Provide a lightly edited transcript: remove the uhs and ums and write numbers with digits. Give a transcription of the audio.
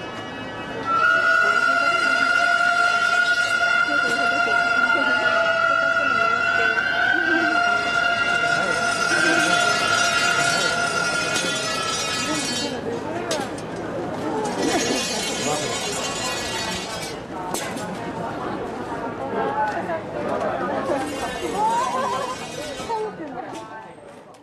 (no speech)